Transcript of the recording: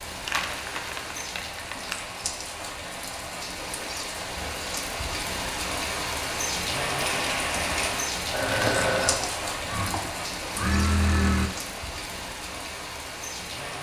(no speech)